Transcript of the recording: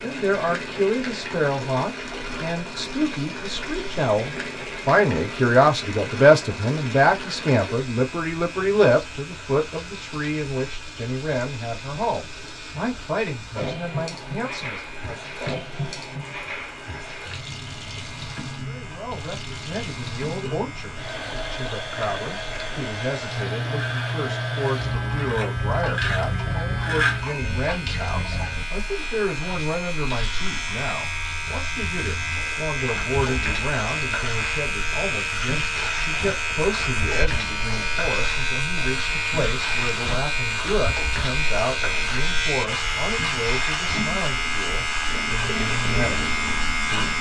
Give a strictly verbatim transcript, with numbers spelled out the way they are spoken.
And there are Killy the Sparrowhawk and Spooky the Screech Owl. Finally, curiosity got the best of him, and back he scampered, lipperty-lipperty-lip, to the foot of the tree in which Jenny Wren had her home. My fighting cousin and my handsomest cousin. Very well represented in the old orchard, chirped Crowler, who hesitated, looking first towards the Bureau of Briar Patch and then towards Jenny Wren's house. I think there is one right under my feet now. Watch me get it. Longbill bored into the ground until his head was almost against it. He kept close to the edge of the green forest until he reached the place where the Laughing Brook comes out of the green forest on its way to the Smiling Pool in the meadow.